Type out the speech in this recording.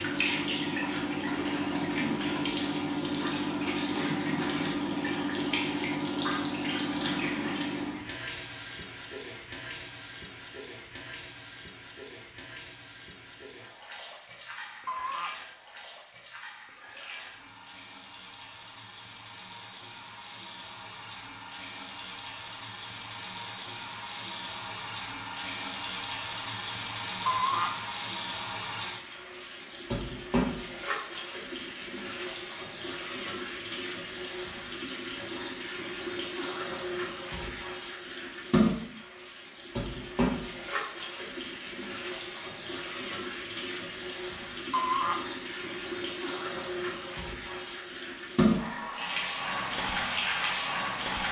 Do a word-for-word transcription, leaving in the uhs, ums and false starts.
(no speech)